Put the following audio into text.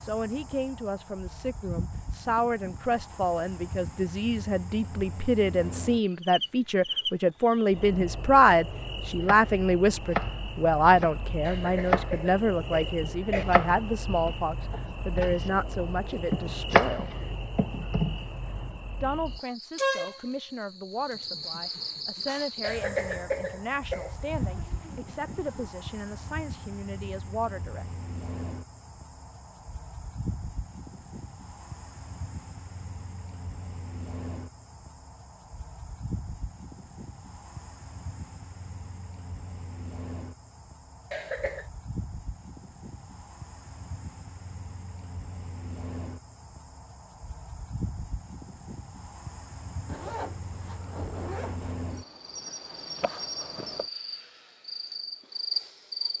So when he came to us from the sick room, soured and crestfallen, because disease had deeply pitted and seamed that feature which had formerly been his pride, she laughingly whispered, "Well, I don't care. My nose could never look like his, even if I had the smallpox, for there is not so much of it to spoil." Donald Francisco, Commissioner of the Water Supply, a sanitary engineer of international standing, accepted a position in the science community as water director.